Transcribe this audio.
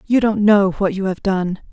You don't know what you have done.